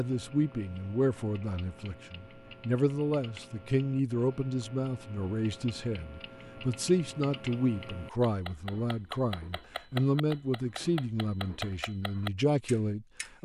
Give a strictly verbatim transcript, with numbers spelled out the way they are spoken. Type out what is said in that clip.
this weeping, and wherefore thine affliction? Nevertheless the king neither opened his mouth nor raised his head, but ceased not to weep and cry with a loud crying, and lament with exceeding lamentation, and ejaculate,